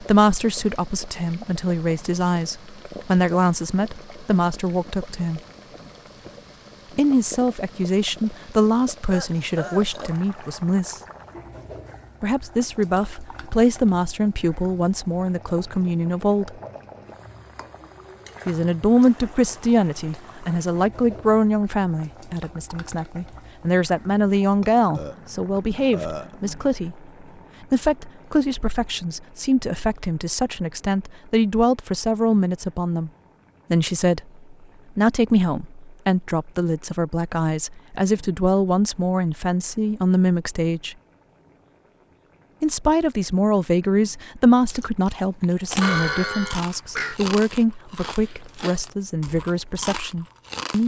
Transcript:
The master stood opposite to him until he raised his eyes. When their glances met, the master walked up to him. In his self-accusation, the last person he should have wished to meet was Mliss. Perhaps this rebuff placed the master and pupil once more in the close communion of old. "He is an adornment to Christianity, and has a likely grown young family," added Mr. McSnagley. "And there's that mannerly young gal, so well behaved, Miss Clytie." In fact, Clytie's perfections seemed to affect him to such an extent that he dwelt for several minutes upon them. Then she said, "Now take me home," and dropped the lids of her black eyes, as if to dwell once more in fancy on the mimic stage. In spite of these moral vagaries, the master could not help noticing in her different tasks the working of a quick, restless, and vigorous perception.